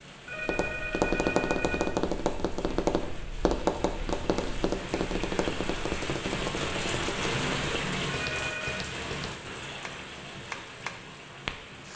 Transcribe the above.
(no speech)